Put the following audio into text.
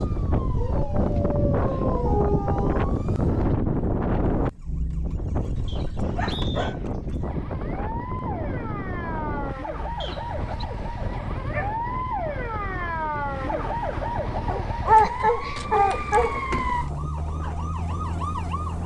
(no speech)